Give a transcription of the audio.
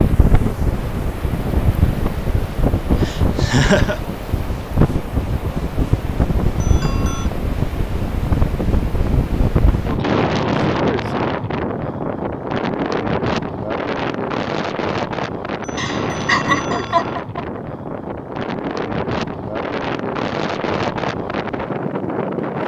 (no speech)